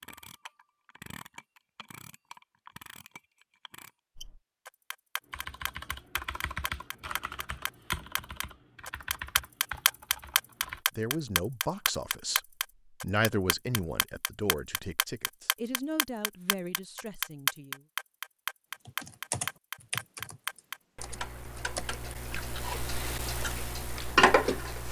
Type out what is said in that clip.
There was no box office. Neither was anyone at the door to take tickets. It is no doubt very distressing to you.